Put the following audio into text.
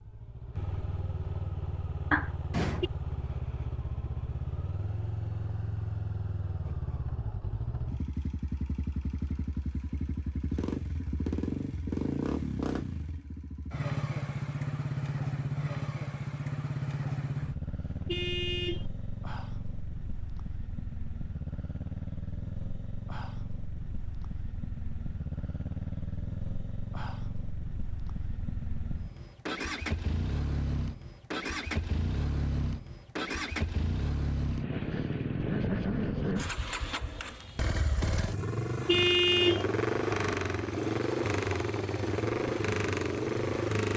(no speech)